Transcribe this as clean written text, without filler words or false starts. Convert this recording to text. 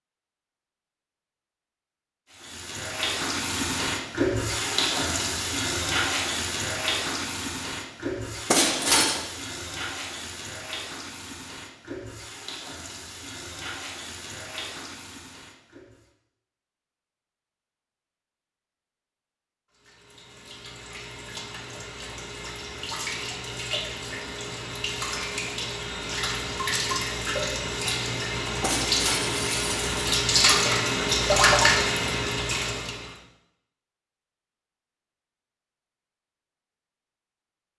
(no speech)